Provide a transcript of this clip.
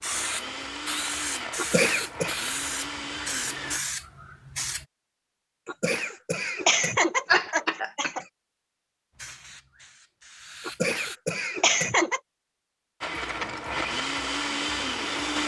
(no speech)